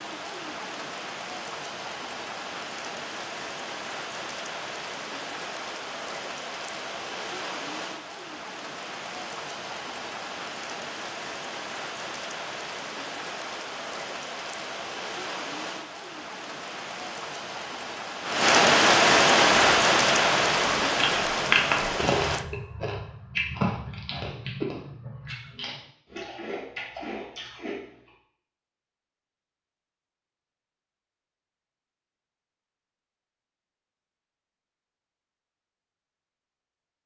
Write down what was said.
(no speech)